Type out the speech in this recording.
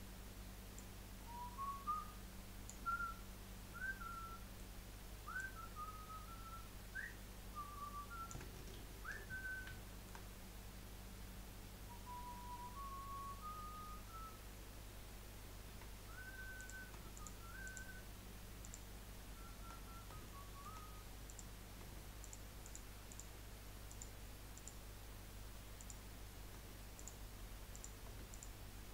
(no speech)